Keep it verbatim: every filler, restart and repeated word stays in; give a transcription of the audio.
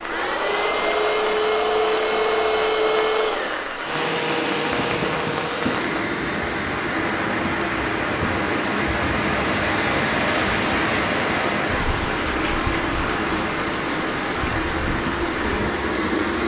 (no speech)